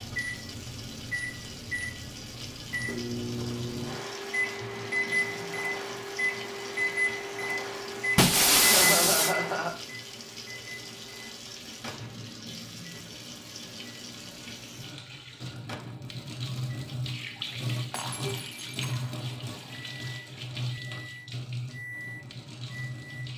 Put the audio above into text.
(no speech)